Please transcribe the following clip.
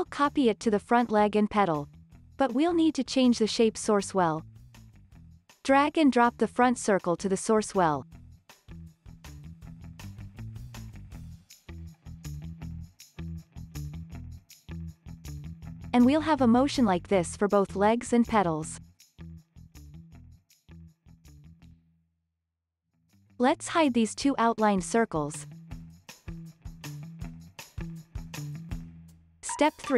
copy it to the front leg and pedal. But we'll need to change the shape source well. Drag and drop the front circle to the source well. And we'll have a motion like this for both legs and pedals. Let's hide these two outlined circles. Step 3.